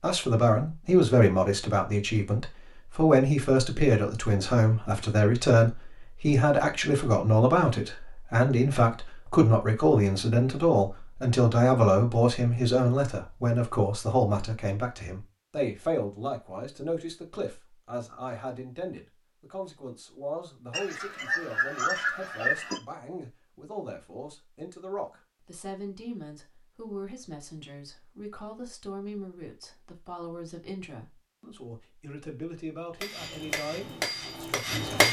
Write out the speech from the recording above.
As for the Baron, he was very modest about the achievement, for when he first appeared at the twins' home after their return, he had actually forgotten all about it, and in fact could not recall the incident at all until Diavolo brought him his own letter, when of course the whole matter came back to him. They failed likewise to notice the cliff, as I had intended. The consequence was the whole 63 of them rushed headfirst, bang, with all their force, into the rock. The 7 demons, who were his messengers, recalled the stormy Maruts, the followers of Indra. Or irritability about him at any time.